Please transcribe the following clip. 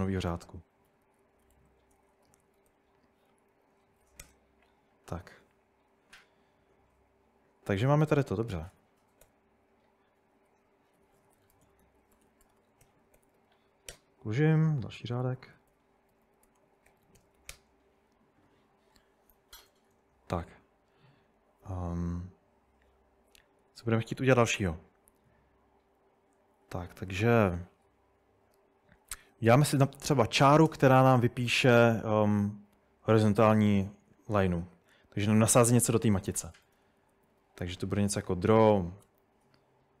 novýho řádku. Tak. Takže máme tady to, dobře. Klužím, další řádek. Tak. Co budeme chtít udělat dalšího? Tak, takže uděláme si třeba čáru, která nám vypíše horizontální lineu. Takže nám nasází něco do té matice. Takže to bude něco jako draw